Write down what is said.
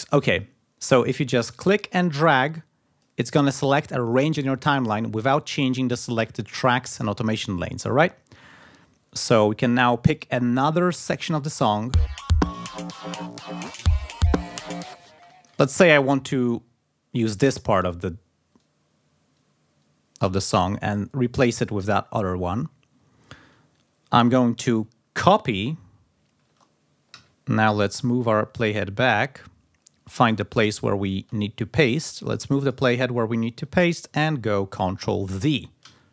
Okay, so if you just click and drag, it's going to select a range in your timeline without changing the selected tracks and automation lanes, all right? So we can now pick another section of the song. Let's say I want to use this part of the song and replace it with that other one. I'm going to copy. Now let's move our playhead back, find the place where we need to paste. Let's move the playhead where we need to paste and go Ctrl-V.